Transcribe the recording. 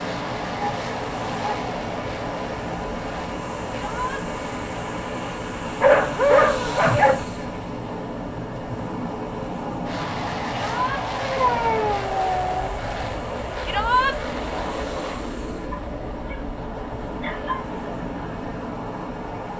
(no speech)